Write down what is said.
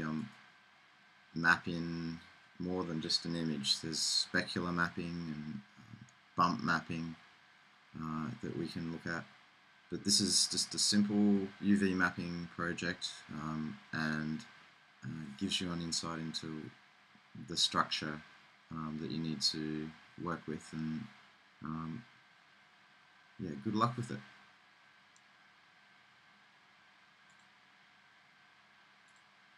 map in more than just an image. There's specular mapping and bump mapping that we can look at. But this is just a simple UV mapping project and gives you an insight into the structure that you need to work with, and yeah, good luck with it.